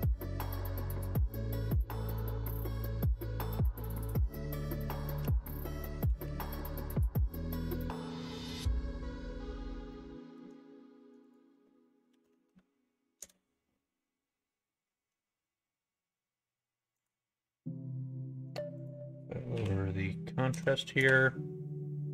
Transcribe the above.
Lower the contrast here.